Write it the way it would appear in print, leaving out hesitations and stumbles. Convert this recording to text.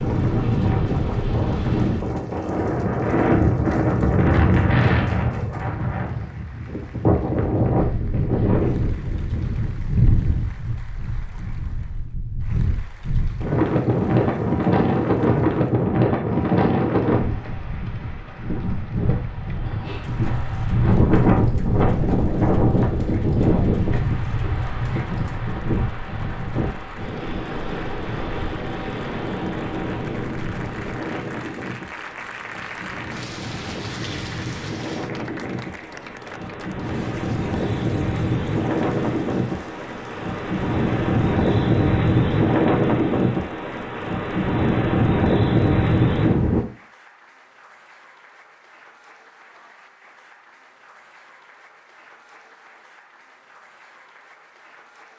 (no speech)